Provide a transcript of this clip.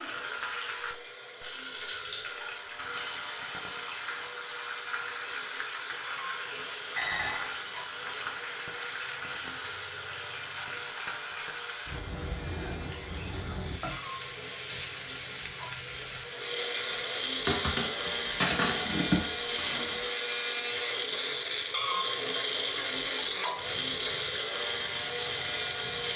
(no speech)